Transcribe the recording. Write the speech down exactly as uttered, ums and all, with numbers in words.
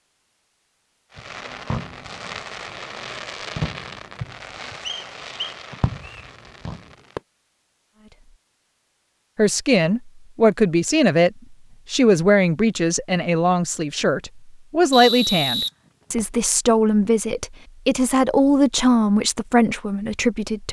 Her skin, what could be seen of it, she was wearing breeches and a long-sleeve shirt, was lightly tanned. Is this stolen visit? It has had all the charm which the Frenchwoman attributed to